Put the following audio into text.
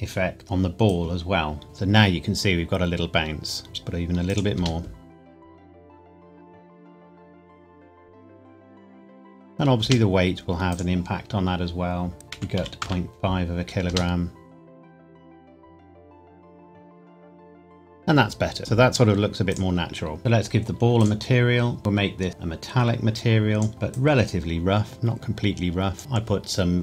effect on the ball as well. So now you can see we've got a little bounce. Just put even a little bit more. And obviously the weight will have an impact on that as well. We go up to 0.5 of a kilogram. And that's better. So that sort of looks a bit more natural. So let's give the ball a material. We'll make this a metallic material, but relatively rough, not completely rough. I put some